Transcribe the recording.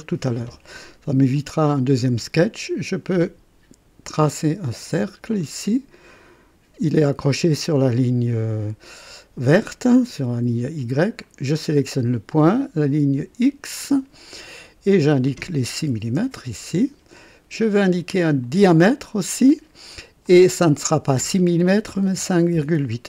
tout à l'heure. Ça m'évitera un deuxième sketch. Je peux tracer un cercle ici. Il est accroché sur la ligne verte, sur la ligne Y. Je sélectionne le point, la ligne X, et j'indique les 6 mm ici. Je vais indiquer un diamètre aussi, et ça ne sera pas 6 mm, mais 5,8.